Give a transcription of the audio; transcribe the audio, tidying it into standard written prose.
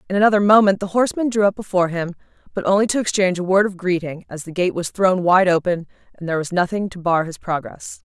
In another moment, the horseman drew up before him, but only to exchange a word of greeting as the gate was thrown wide open and there was nothing to bar his progress.